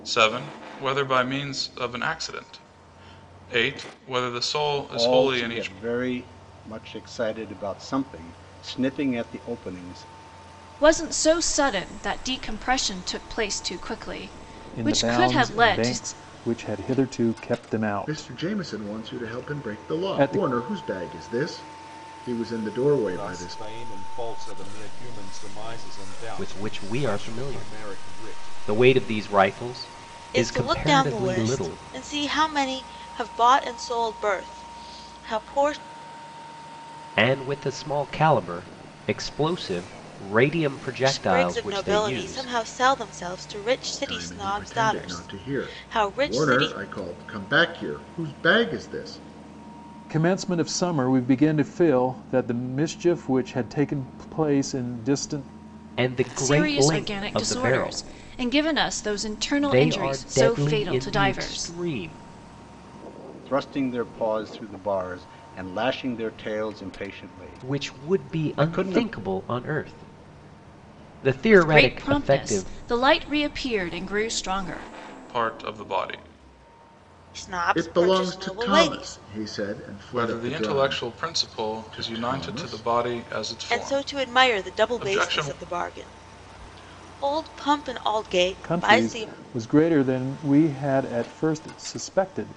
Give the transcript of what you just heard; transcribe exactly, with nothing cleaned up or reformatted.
seven. Whether by means of an accident. eight. Whether the soul is All holy in each... very much excited about something, sniffing at the openings. Wasn't so sudden that decompression took place too quickly, in which could have led to... which had hitherto kept them out. Mister Jameson wants you to help him break the lock. At the Warner, whose bag is this? He was in the doorway by this... and faults of the mere human surmises and doubts with which we are familiar. The weight of these rifles is to look down the list little. and see how many have bought and sold birth, how poor... And with the small caliber, explosive, radium projectiles of which nobility they use somehow sell themselves to rich city snobs' daughters. Not to hear. How rich Warner, city... I called, come back here. Whose bag is this? Commencement of summer, we began to feel that the mischief which had taken place in distant and the great serious organic of disorders, the and given us those internal they injuries so fatal to divers. Extreme. Thrusting their paws through the bars and lashing their tails impatiently, which would be unthinkable on Earth. The theoretic With great promptness, effective the light reappeared and grew stronger. Part of the body. Snobs it belongs to Thomas, ladies. he said, and whether the, the intellectual principle is united Thomas? to the body as its form. And so to admire the double baseness of the bargain. Old Pump and Aldgate buys the... was greater than we had at first suspected.